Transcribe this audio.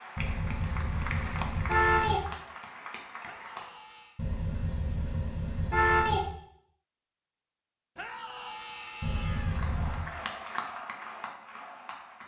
(no speech)